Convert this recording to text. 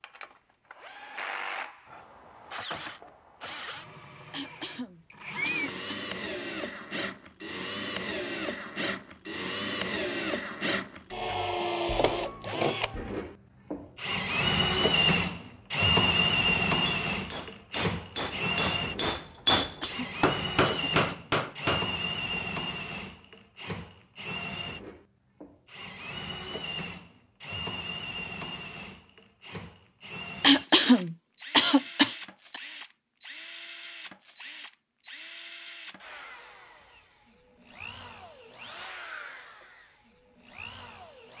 (no speech)